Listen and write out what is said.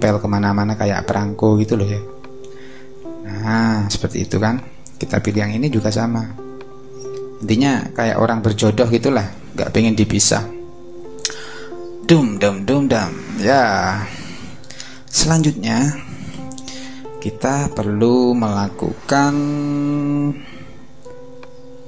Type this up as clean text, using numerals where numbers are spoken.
pel kemana-mana kayak perangko gitu loh ya. Nah seperti itu kan. Kita pilih yang ini juga sama. Intinya kayak orang berjodoh gitulah, gak pengen dipisah. Dum ya. Selanjutnya kita perlu melakukan